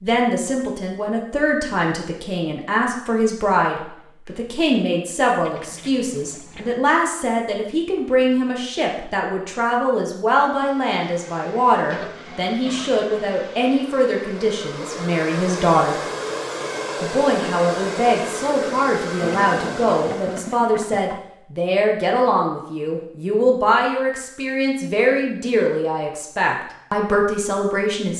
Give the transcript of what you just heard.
Then the simpleton went a third time to the king and asked for his bride. But the king made several excuses, and at last said that if he could bring him a ship that would travel as well by land as by water, then he should, without any further conditions, marry his daughter. The boy, however, begged so hard to be allowed to go that his father said, "There, get along with you. You will buy your experience very dearly, I expect. My birthday celebration is